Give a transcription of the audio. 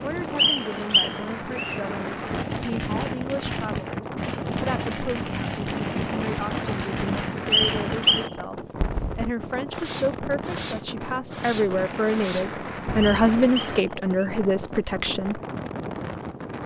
Orders had been given by the British government to detain all English travellers, but at the post houses the customary austerity being necessary to Elizabeth herself, and her French was so perfect that she passed everywhere for a native, and her husband escaped under this protection.